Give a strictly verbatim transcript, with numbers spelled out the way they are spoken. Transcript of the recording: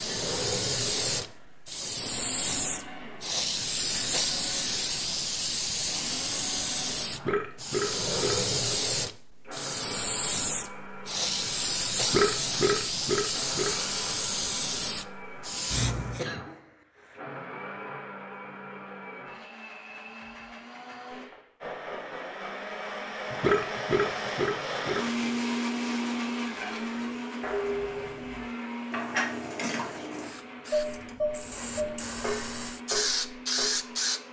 (no speech)